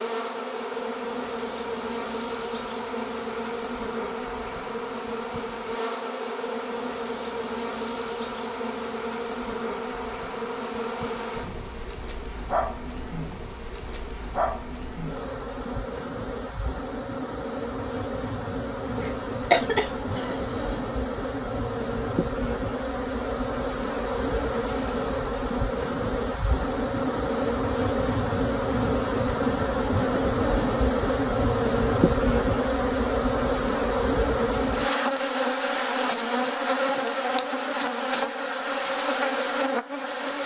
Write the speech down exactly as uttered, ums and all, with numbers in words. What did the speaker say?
(no speech)